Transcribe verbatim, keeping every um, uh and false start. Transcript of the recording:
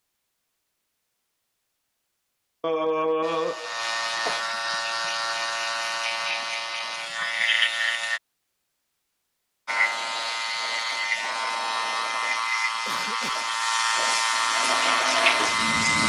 Uh,